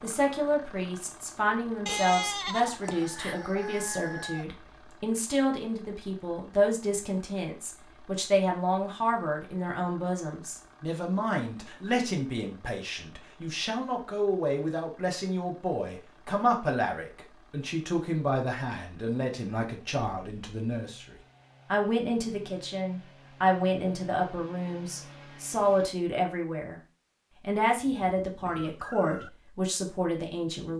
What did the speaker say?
The secular priests, finding themselves thus reduced to a grievous servitude, instilled into the people those discontents which they had long harbored in their own bosoms. Never mind, let him be impatient. You shall not go away without blessing your boy. Come up, Alaric. And she took him by the hand and led him like a child into the nursery. I went into the kitchen, I went into the upper rooms, solitude everywhere. And as he headed the party at court, which supported the ancient